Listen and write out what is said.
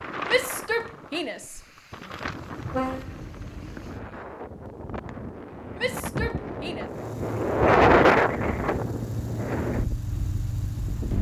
Mr. Penis. Mr. Penis.